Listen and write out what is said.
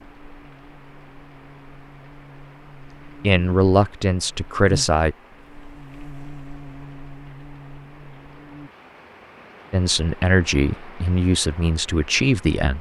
in reluctance to criticize and energy in use of means to achieve the end.